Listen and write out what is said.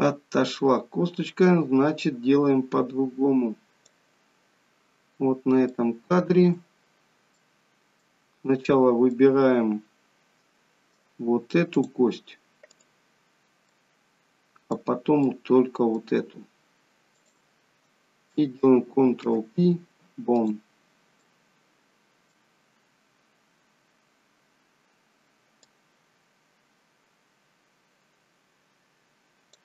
отошла косточка, значит делаем по-другому. Вот на этом кадре сначала выбираем вот эту кость, а потом только вот эту. И делаем Ctrl-P, Bone.